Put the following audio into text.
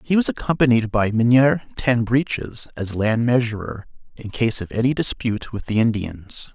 He was accompanied by Mynheer Ten Breeches as land measurer in case of any dispute with the Indians.